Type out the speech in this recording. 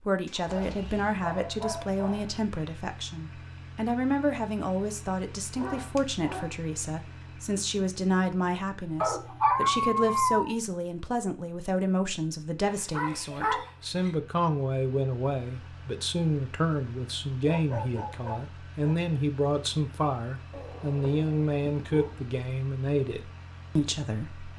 Toward each other it had been our habit to display only a temperate affection, and I remember having always thought it distinctly fortunate for Teresa, since she was denied my happiness, that she could live so easily and pleasantly without emotions of the devastating sort. Simba Kongwe went away, but soon returned with some game he had caught, and then he brought some fire, and the young man cooked the game and ate it. Each other.